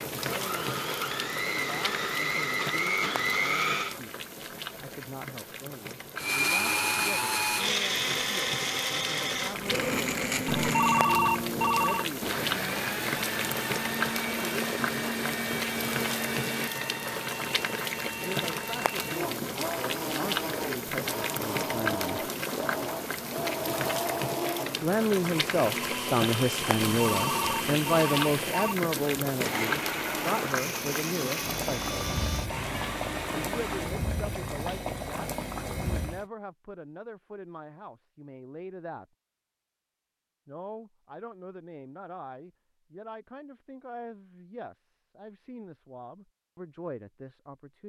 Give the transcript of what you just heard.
could not help. Lamley himself found the Hispaniola, and by the most admirable man of you, got her for the nearest cycle. If you had been mixed up with the like of that, you would never have put another foot in my house, you may lay to that. No, I don't know the name, not I, yet I kind of think I've seen the swab, overjoyed at this opportunity.